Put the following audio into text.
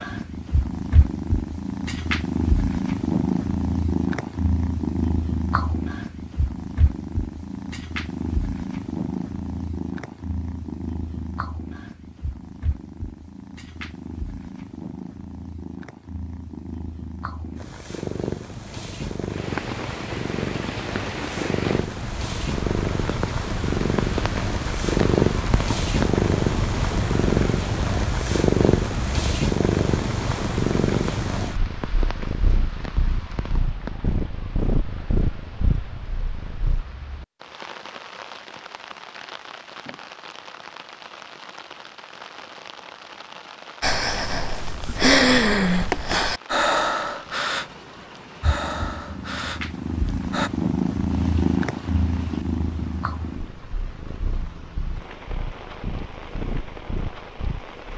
(no speech)